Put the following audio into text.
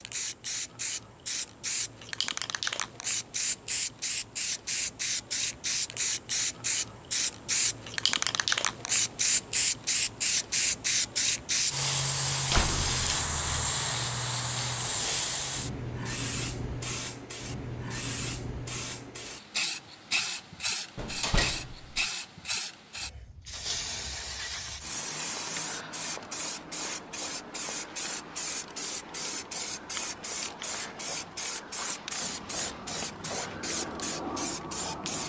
(no speech)